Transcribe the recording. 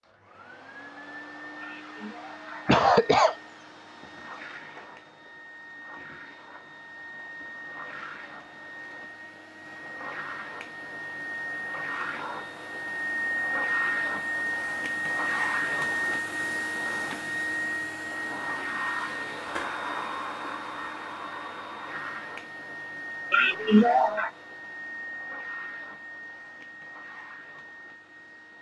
(no speech)